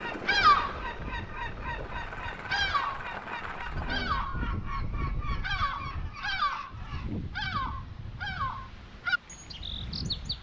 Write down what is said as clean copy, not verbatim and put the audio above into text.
(no speech)